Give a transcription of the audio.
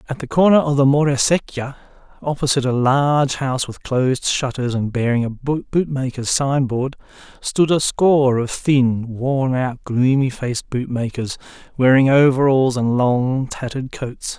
At the corner of the Moresecchia, opposite a large house with closed shutters and bearing a bootmaker's signboard, stood a score of thin, worn-out, gloomy-faced bootmakers, wearing overalls and long, tattered coats.